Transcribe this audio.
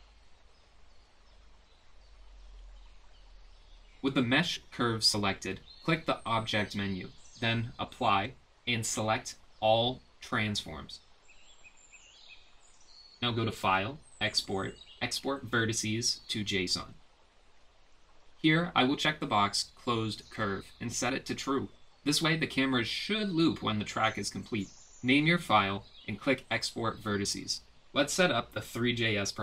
With the mesh curve selected, click the Object menu, then Apply, and select All Transforms. Now go to File, Export, Export Vertices to JSON. Here, I will check the box Closed Curve and set it to True. This way, the camera should loop when the track is complete. Name your file and click Export Vertices. Let's set up the Three.js project.